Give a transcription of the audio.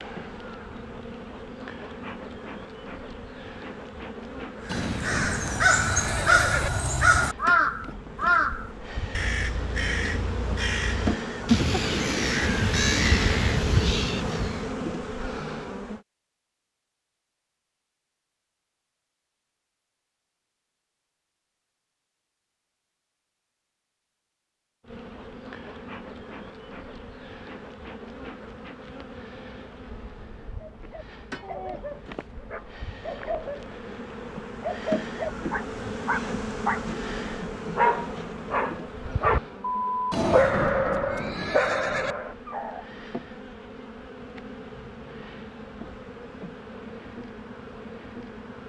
(no speech)